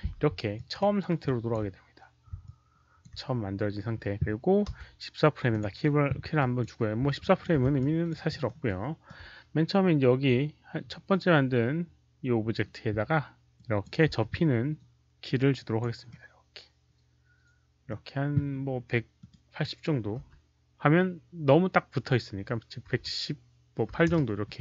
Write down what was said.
이렇게 처음 상태로 돌아가게 됩니다. 처음 만들어진 상태. 그리고 14프레임에다 키를 한번 주고요. 뭐 14프레임은 의미는 사실 없고요. 맨 처음에 이제 여기 첫 번째 만든 이 오브젝트에다가 이렇게 접히는 키를 주도록 하겠습니다. 이렇게 한 뭐 180 정도 하면 너무 딱 붙어 있으니까 178 정도 이렇게